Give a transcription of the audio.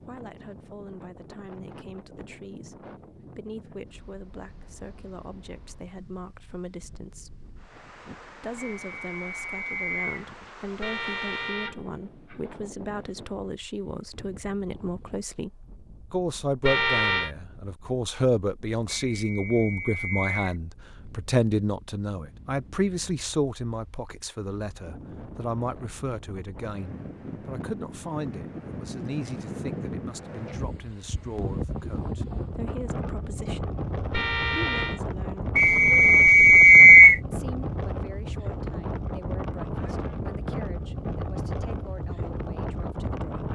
Twilight had fallen by the time they came to the trees, beneath which were the black circular objects they had marked from a distance. Dozens of them were scattered around, and Dorothy bent near to one, which was about as tall as she was, to examine it more closely. Of course I broke down there, and of course Herbert, beyond seizing a warm grip of my hand, pretended not to know it. I had previously sought in my pockets for the letter, that I might refer to it again, but I could not find it. It was easy to think that it must have been dropped in the straw of the coat. So here's the proposition. You let us alone. It seemed but very short time they were at breakfast, when the carriage that was to take Lord Elmwood away drove to the door.